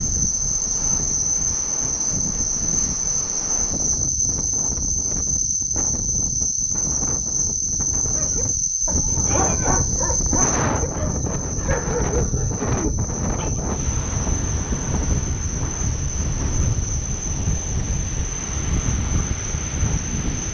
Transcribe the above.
(no speech)